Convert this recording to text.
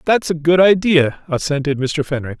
"That's a good idea," assented Mr. Fenrick.